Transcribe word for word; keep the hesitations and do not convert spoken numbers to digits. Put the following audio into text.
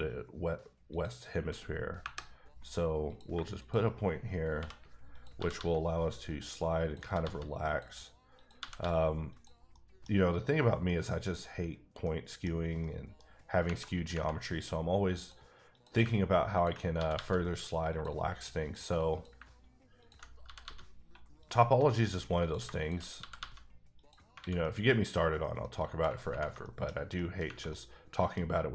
the west hemisphere. So we'll just put a point here, which will allow us to slide and kind of relax. Um, you know, the thing about me is I just hate point skewing and having skew geometry. So I'm always thinking about how I can uh, further slide and relax things. So topology is just one of those things. You know, if you get me started on, I'll talk about it forever, but I do hate just talking about it